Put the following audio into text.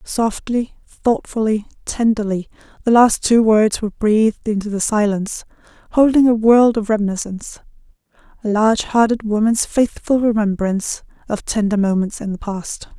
Softly, thoughtfully, tenderly, the last 2 words were breathed into the silence, holding a world of reminiscence. A large-hearted woman's faithful remembrance of tender moments in the past.